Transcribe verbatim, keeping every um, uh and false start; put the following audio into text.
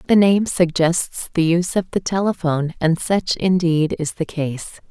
The name suggests the use of the telephone, and such indeed is the case.